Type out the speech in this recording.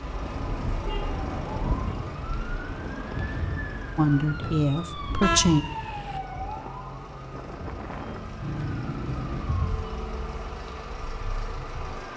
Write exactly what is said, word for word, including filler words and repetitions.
Wondered if, perchance,